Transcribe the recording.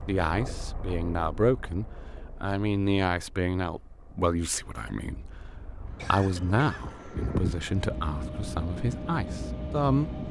The ice being now broken, I mean the ice being now, well, you see what I mean. I was now in a position to ask for some of his ice.